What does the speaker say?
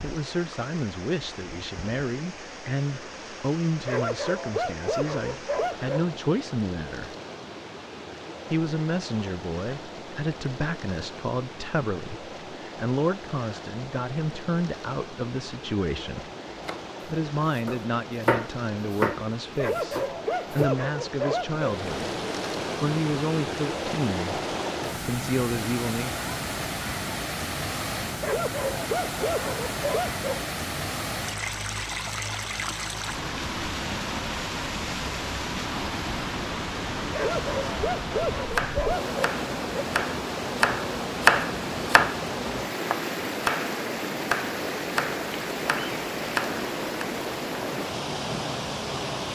It was Sir Simon's wish that we should marry, and owing to my circumstances, I had no choice in the matter. He was a messenger boy at a tobacconist called Taberley, and Lord Constant got him turned out of the situation. But his mind had not yet had time to work on his face, and the mask of his childhood, when he was only 13, concealed his evil nature.